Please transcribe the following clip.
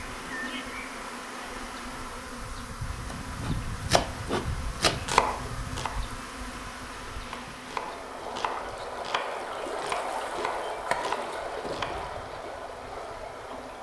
(no speech)